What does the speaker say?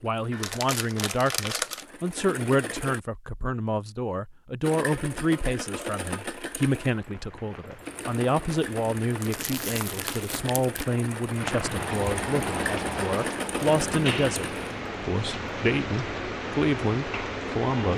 While he was wandering in the darkness, uncertain where to turn for Capernaum's door, a door opened 3 paces from him. He mechanically took hold of it. On the opposite wall near the acute angle stood a small, plain wooden chest of drawers looking, as it were, lost in a desert. Of course, Dayton, Cleveland, Columbus,